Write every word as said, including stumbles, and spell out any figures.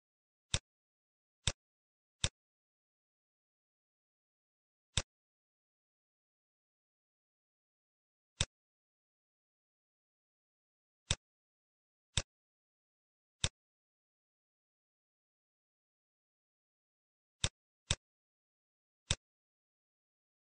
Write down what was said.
(no speech)